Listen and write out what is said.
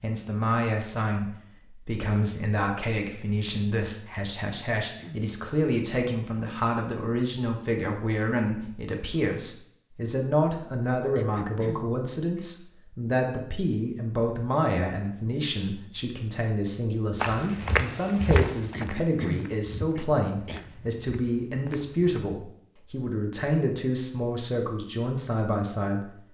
hence the Maya sign becomes in the archaic Phoenician this ###. It is clearly taken from the heart of the original figure wherein it appears. Is it not another remarkable coincidence that the P in both Maya and Phoenician should contain the singular sign? In some cases the pedigree is so plain as to be indisputable. He would retain the two small circles joined side by side